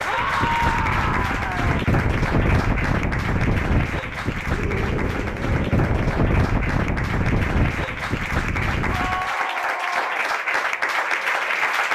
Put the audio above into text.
(no speech)